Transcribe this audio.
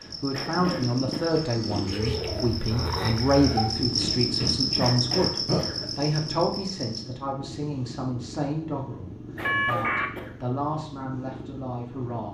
who had found me on the third day wandering, weeping and raving through the streets of St. John's Wood. They have told me since that I was singing some insane doggerel about the last man left alive, hurrah,